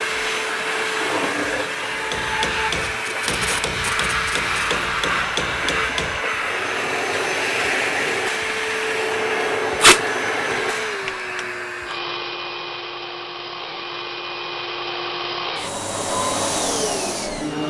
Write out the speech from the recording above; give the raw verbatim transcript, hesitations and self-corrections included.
(no speech)